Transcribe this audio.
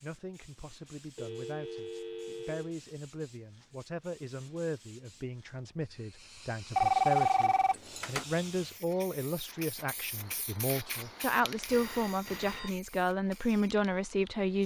Nothing can possibly be done without it. It buries in oblivion whatever is unworthy of being transmitted down to posterity, and it renders all illustrious actions immortal. Shut out the still form of the Japanese girl, and the prima donna received her